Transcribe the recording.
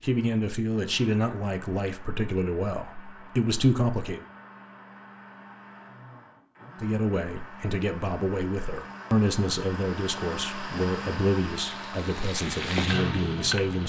She began to feel that she did not like life particularly well. It was too complicated. To get away, and to get Bob away with her. The earnestness of their discourse were oblivious of the presence of any more being save themselves.